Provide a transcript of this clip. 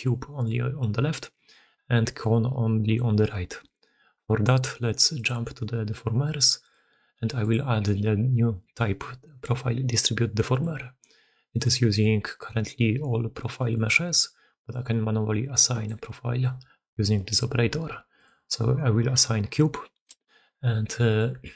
cube only on the left and cone only on the right. For that, let's jump to the deformers, and I will add the new type profile distribute deformer. It is using currently all profile meshes, but I can manually assign a profile using this operator. So I will assign cube, and